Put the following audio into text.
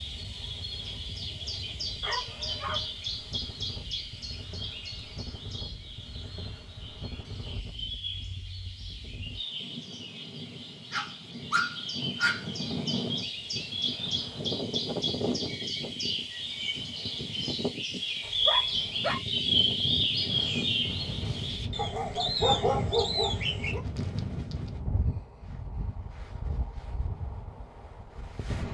(no speech)